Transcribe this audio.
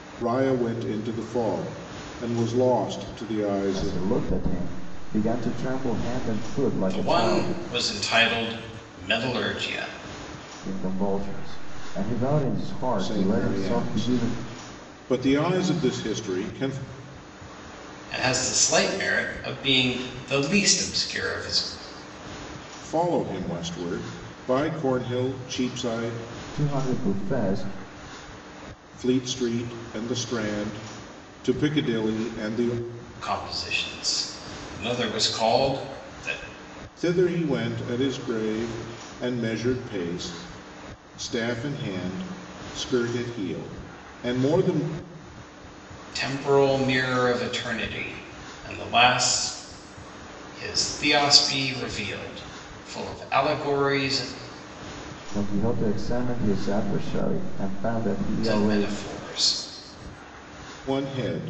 Raya went into the fog and was lost to the eyes of them. Looked at him, began to trample hand and foot like a child. One was entitled Metallurgia. In the vultures, and he vowed in his heart to let himself be given. But the eyes of this history can... It has the slight merit of being the least obscure of his... Follow him westward, by Cornhill, Cheapside, 200 Buffets, Fleet Street and the Strand, to Piccadilly and the Compositions. Another was called the... Thither he went at his grave, and measured pace, staff in hand, skirt at heel, and more than... Temporal mirror of eternity, and the last, his Theosophy revealed, full of allegories and... Don Quixote examined his adversary and found that he already... metaphors. One head,